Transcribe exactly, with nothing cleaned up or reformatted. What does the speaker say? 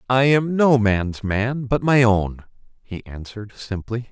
"I am no man's man but my own," he answered simply.